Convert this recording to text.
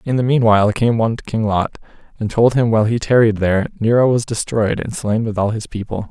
In the meanwhile came one to King Lot, and told him while he tarried there, Nero was destroyed and slain with all his people.